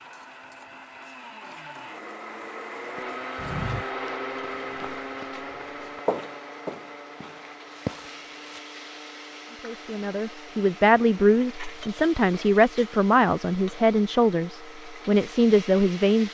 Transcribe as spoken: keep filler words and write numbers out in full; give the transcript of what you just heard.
From place to another, he was badly bruised, and sometimes he rested for miles on his head and shoulders, when it seemed as though his veins